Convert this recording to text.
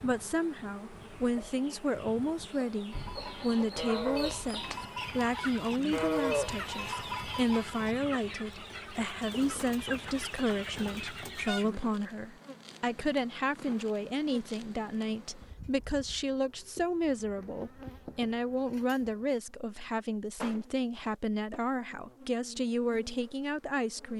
But somehow, when things were almost ready, when the table was set, lacking only the last touches, and the fire lighted, a heavy sense of discouragement fell upon her. I couldn't half enjoy anything that night because she looked so miserable, and I won't run the risk of having the same thing happen at our house. Guessed you were taking out the ice cream